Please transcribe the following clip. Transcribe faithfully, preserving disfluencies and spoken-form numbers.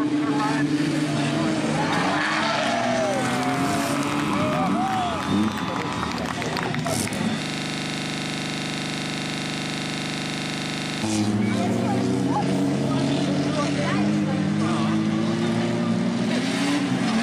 (no speech)